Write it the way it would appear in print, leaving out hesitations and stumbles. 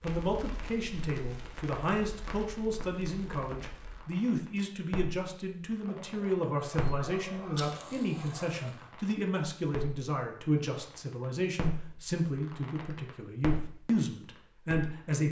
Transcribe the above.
From the multiplication table to the highest cultural studies in college, the youth is to be adjusted to the material of our civilization without any concession to the emasculating desire to adjust civilization simply to the particular youth. And as a